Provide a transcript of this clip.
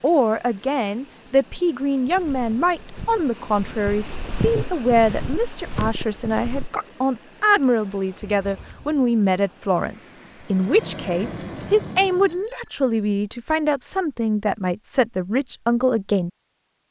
Or again, the pea green young man might, on the contrary, feel aware that Mr. Ashurst and I had got on admirably together when we met at Florence, in which case his aim would naturally be to find out something that might set the rich uncle against